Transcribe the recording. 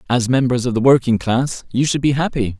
As members of the working class, you should be happy.